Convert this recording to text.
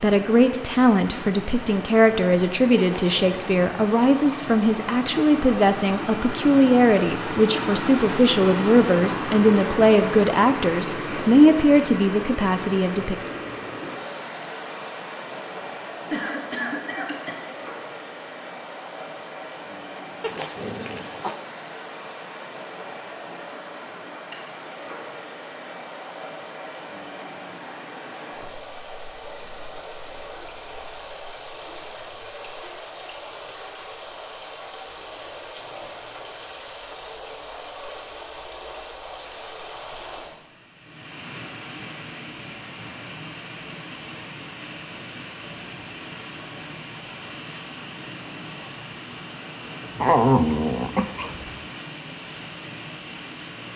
that a great talent for depicting character is attributed to Shakespeare arises from his actually possessing a peculiarity which for superficial observers, and in the play of good actors, may appear to be the capacity of depicting.